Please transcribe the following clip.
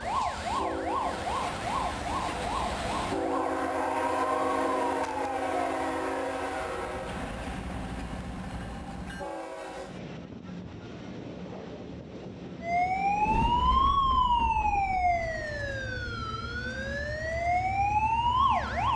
(no speech)